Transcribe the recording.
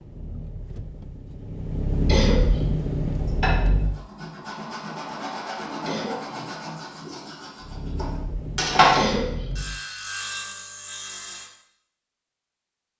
(no speech)